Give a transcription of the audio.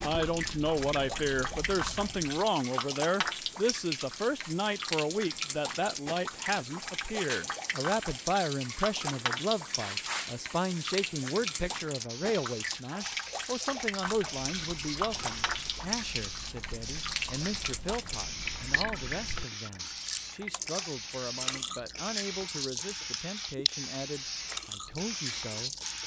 I don't know what I fear, but there's something wrong over there. This is the first night for a week that light hasn't appeared. A rapid-fire impression of a glove fight, a spine-shaking word picture of a railway smash, or something on those lines would be welcome. Asher, said Betty, and Mr. Philpott, and all the rest of them. She struggled for a moment, but unable to resist the temptation, added, I told you so.